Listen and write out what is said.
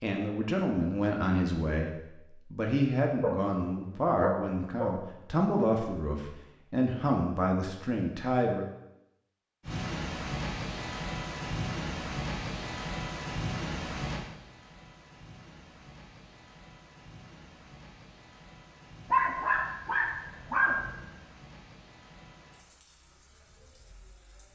And the gentleman went on his way, but he hadn't gone far when the cow tumbled off the roof and hung by the string tied round.